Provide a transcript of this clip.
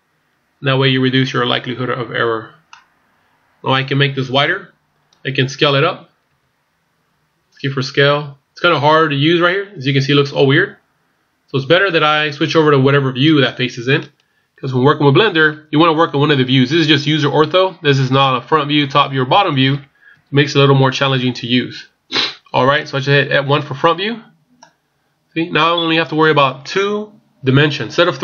That way you reduce your likelihood of error. Now I can make this wider. I can scale it up. Let's keep for scale. It's kind of hard to use right here. As you can see, it looks all weird. So it's better that I switch over to whatever view that face is in. Because when working with Blender, you want to work on one of the views. This is just user ortho. This is not a front view, top view, or bottom view. It makes it a little more challenging to use. Alright, so I just hit F1 for front view. See, now I only have to worry about 2 dimensions instead of 3.